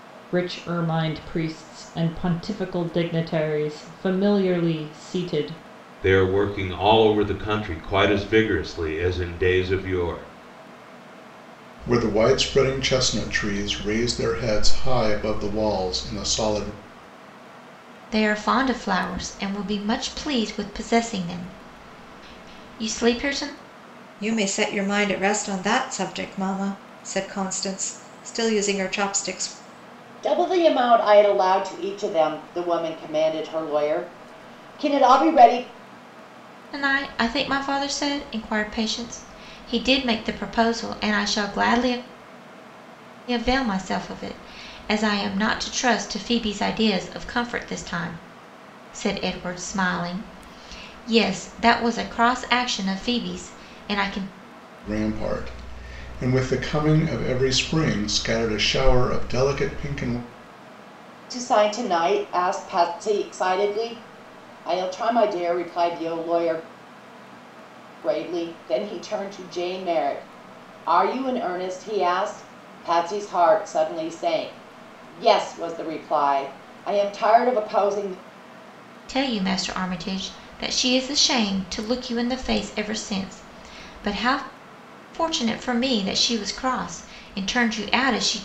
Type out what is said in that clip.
rich ermined priests and pontifical dignitaries familiarly seated. They are working all over the country quite as vigorously as in days of yore. Where the wide-spreading chestnut trees raise their heads high above the walls in a solid. They are fond of flowers and will be much pleased with possessing them. You sleep, Pearson? You may set your mind at rest on that subject, Mamma, said Constance, still using her chopsticks. Double the amount I had allowed to each of them, the woman commanded her lawyer. Can it all be ready? Tonight, I think my father said, inquired Patience. He did make the proposal, and I shall gladly avail myself of it, as I am not to trust to Phoebe's ideas of comfort this time, said Edward, smiling. Yes, that was a cross action of Phoebe's, and I can rampart, and with the coming of every spring scattered a shower of delicate pink and To sign tonight? Asked Patsy excitedly. I'll try, my dear, replied the old lawyer gravely. Then he turned to Jane Merritt. Are you in earnest? He asked. Patsy's heart suddenly sank. Yes, was the reply. I am tired of opposing. Tell you, Master Armitage, that she is ashamed to look you in the face ever since. But how fortunate for me that she was cross and turned you out as she